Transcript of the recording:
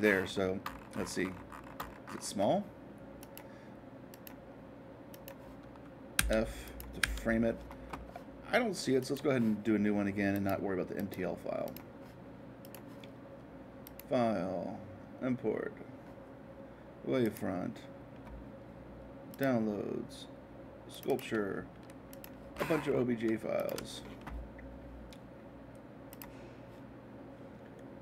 there. So let's see. Is it small? F to frame it. I don't see it, so let's go ahead and do a new one again and not worry about the MTL file. File, import, wavefront, downloads, sculpture, a bunch of OBJ files.